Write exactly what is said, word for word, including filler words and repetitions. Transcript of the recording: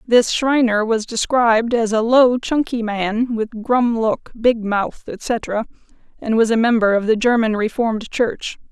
This Schreiner was described as a low, chunky man with grum look, big mouth, et cetera, and was a member of the German Reformed Church.